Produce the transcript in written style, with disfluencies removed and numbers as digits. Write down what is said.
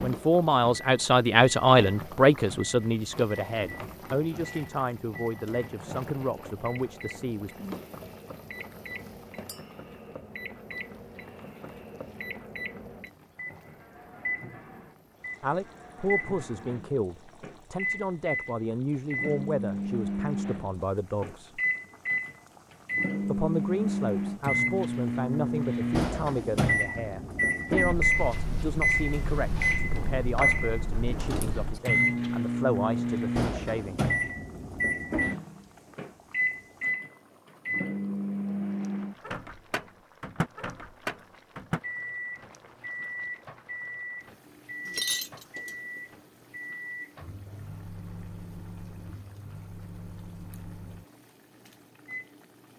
When 4 miles outside the outer island, breakers were suddenly discovered ahead, only just in time to avoid the ledge of sunken rocks upon which the sea was. Alec, poor Puss has been killed. Tempted on deck by the unusually warm weather, she was pounced upon by the dogs. Upon the green slopes, our sportsmen found nothing but a few ptarmigan and a hare. Here on the spot, it does not seem incorrect to compare the icebergs to mere chippings off its edge, and the floe ice to the thin shaving.